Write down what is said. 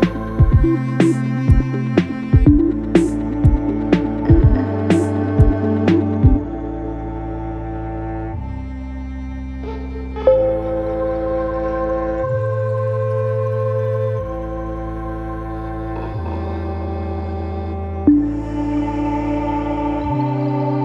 (no speech)